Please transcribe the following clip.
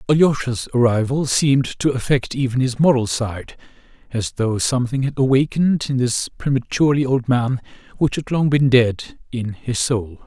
Alyosha's arrival seemed to affect even his moral side, as though something had awakened in this prematurely old man which had long been dead in his soul.